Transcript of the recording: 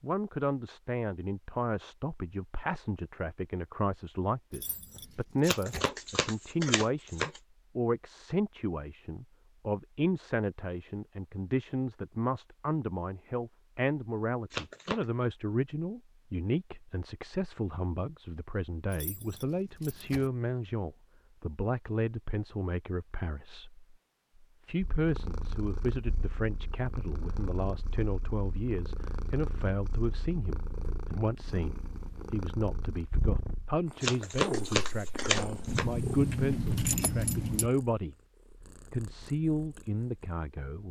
One could understand an entire stoppage of passenger traffic in a crisis like this, but never a continuation or accentuation of insanitation and conditions that must undermine health and morality. One of the most original, unique and successful humbugs of the present day was the late Monsieur Mangin, the black-lead pencil maker of Paris. Few persons who have visited the French capital within the last 10 or 12 years can have failed to have seen him, and once seen, he was not to be forgotten. Punch and his bells to attract crowds, my good pencil attracted nobody. Concealed in the cargo